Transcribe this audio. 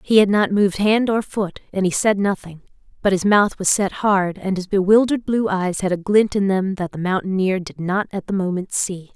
He had not moved hand or foot, and he said nothing, but his mouth was set hard, and his bewildered blue eyes had a glint in them that the mountaineer did not at the moment see.